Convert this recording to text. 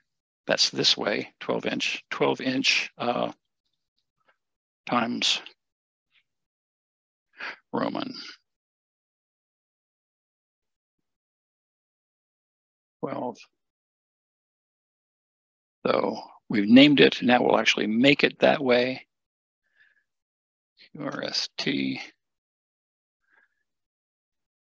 That's this way, 12 inch times Roman. 12. So we've named it. Now we'll actually make it that way. QRST.